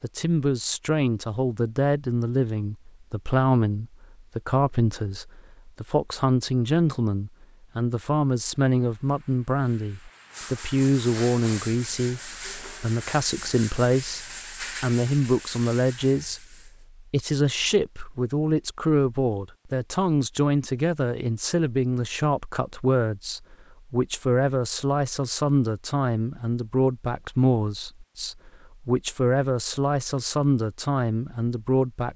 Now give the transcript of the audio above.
The timbers strain to hold the dead and the living, the ploughmen, the carpenters, the fox-hunting gentlemen, and the farmers smelling of mutton brandy. The pews are worn and greasy, and the cassocks in place, and the hymn books on the ledges. It is a ship with all its crew aboard, their tongues joined together in syllabing the sharp-cut words, which forever slice asunder time and the broad-backed moors, which forever slice asunder time and the broad-backed